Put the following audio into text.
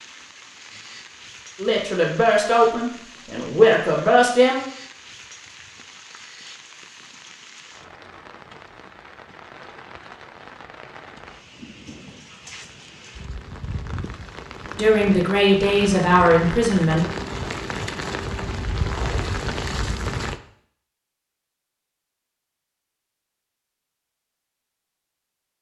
Literally burst open, and Whitaker burst in. During the gray days of our imprisonment,